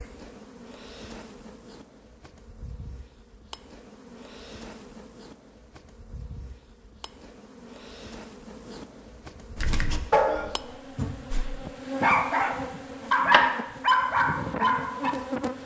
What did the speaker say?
(no speech)